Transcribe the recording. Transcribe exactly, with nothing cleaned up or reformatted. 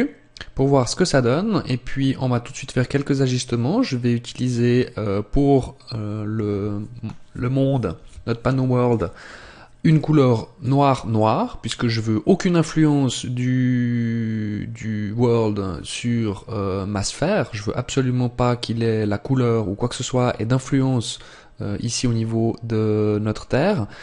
pour voir ce que ça donne. Et puis on va tout de suite faire quelques ajustements. Je vais utiliser euh, pour euh, le, le monde, notre panneau world, une couleur noir-noir, puisque je veux aucune influence du, du world sur euh, ma sphère. Je veux absolument pas qu'il ait la couleur ou quoi que ce soit et d'influence euh, ici au niveau de notre Terre.